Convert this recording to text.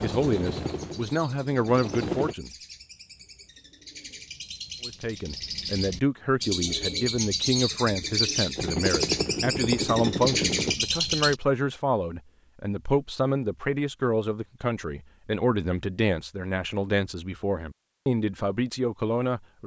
His Holiness was now having a run of good fortune. Was taken, and that Duke Hercules had given the King of France his assent to the marriage. After these solemn functions, the customary pleasures followed, and the Pope summoned the prettiest girls of the country and ordered them to dance their national dances before him. Did Fabrizio Colonna